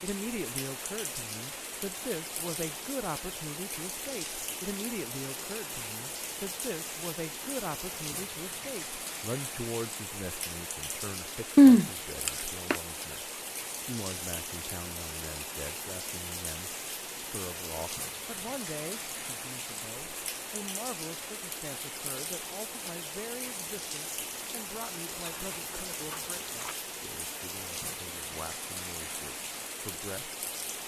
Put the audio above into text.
It immediately occurred to me that this was a good opportunity to escape. Runs towards his nestmates and turns 6 times his bed and kills on his nest. Meanwhile, Matthew pounding on the man's bed, wrapping the man's spur of rock. But one day, continues the bow, a marvelous circumstance occurred that altered my very existence and brought me to my present pinnacle of greatness. There was sitting on a thing of waxen rose for breath,